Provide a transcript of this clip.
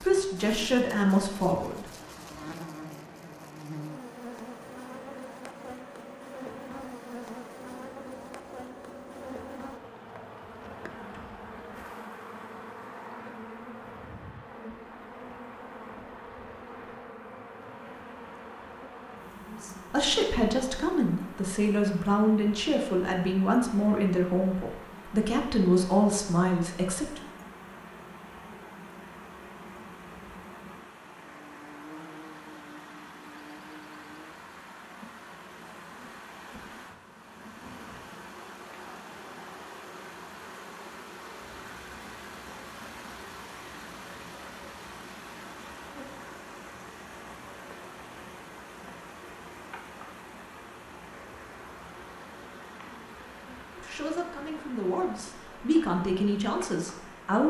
Chris gestured Amos forward. A ship had just come in. The sailors browned and cheerful at being once more in their home port. The captain was all smiles except shows up coming from the wards. We can't take any chances.